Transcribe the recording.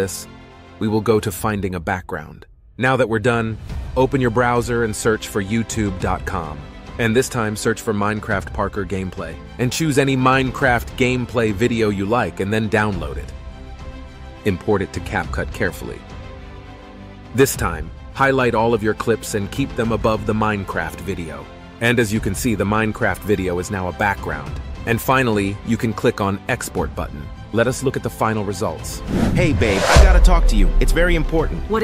this, we will go to finding a background. Now that we're done, open your browser and search for youtube.com. And this time search for Minecraft Parker gameplay. And choose any Minecraft gameplay video you like and then download it. Import it to CapCut carefully. This time, highlight all of your clips and keep them above the Minecraft video. And as you can see, the Minecraft video is now a background. And finally, you can click on Export button. Let us look at the final results. Hey babe, I gotta talk to you. It's very important. What